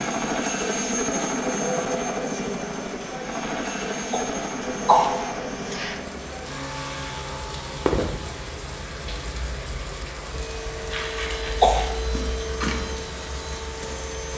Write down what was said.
(no speech)